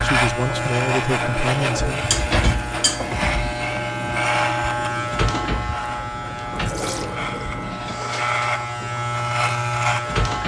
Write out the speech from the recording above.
She was once more with her companions here.